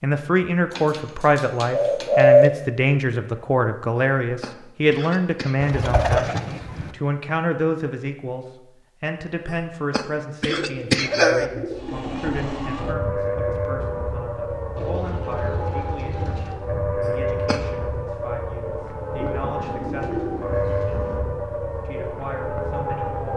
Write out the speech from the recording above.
In the free intercourse of private life, and amidst the dangers of the court of Galerius, he had learned to command his own passions, to encounter those of his equals, and to depend for his present safety and future greatness on the prudence and firmness of his personal conduct. The whole empire was equally interested in the education of his 5 youths, the acknowledged successors of Constantine, which he had acquired with so many